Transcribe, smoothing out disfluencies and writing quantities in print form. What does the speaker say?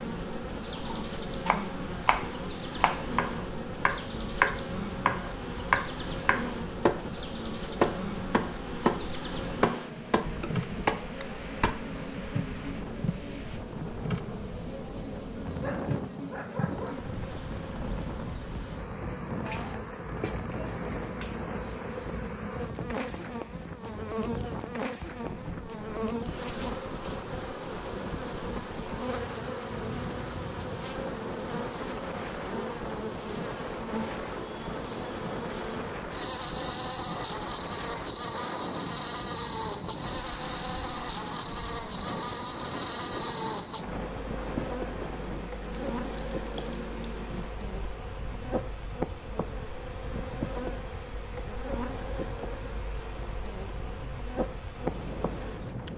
(no speech)